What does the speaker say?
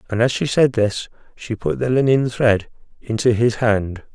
And as she said this, she put the linen thread into his hand.